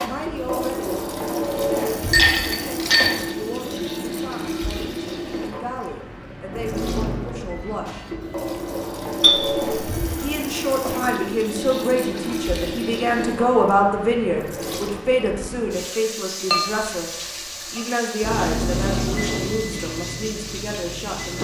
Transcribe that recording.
He in short time became so great a teacher that he began to go about the vineyard, which faded soon if faithless to the dresser, even as the eyes that have the moonstone must needs together shut.